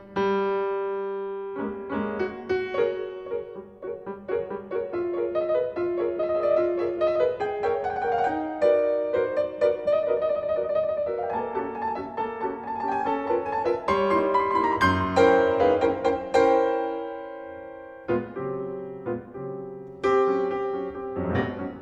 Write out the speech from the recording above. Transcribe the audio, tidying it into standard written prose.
(no speech)